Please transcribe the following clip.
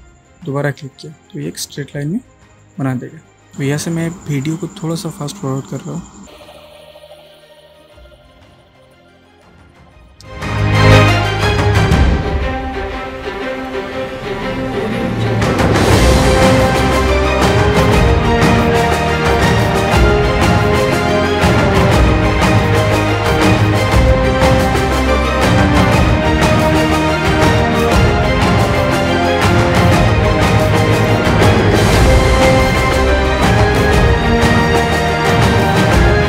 दोबारा क्लिक किया तो ये एक स्ट्रेट लाइन में बना देगा। तो यहाँ से मैं वीडियो को थोड़ा सा फास्ट फॉरवर्ड कर रहा हूँ।